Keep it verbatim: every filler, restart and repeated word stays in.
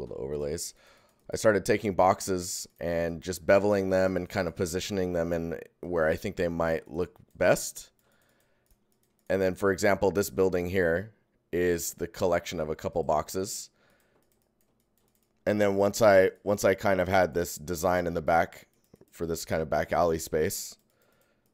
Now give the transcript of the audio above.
the overlays. I started taking boxes and just beveling them and kind of positioning them in where I think they might look best. And then, for example, this building here is the collection of a couple boxes. And then once I once I kind of had this design in the back for this kind of back alley space,